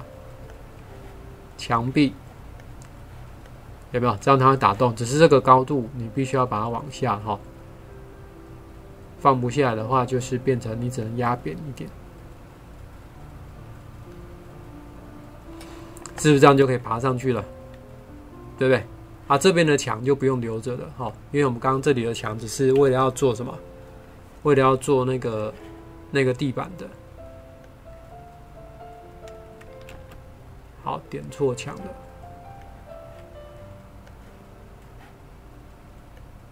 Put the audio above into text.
墙壁，有没有？这样它会打洞，只是这个高度你必须要把它往下哈，放不下来的话，就是变成你只能压扁一点，是不是这样就可以爬上去了？对不对？啊，这边的墙就不用留着了哈，因为我们刚刚这里的墙只是为了要做什么？为了要做那个地板的。好，点错墙了。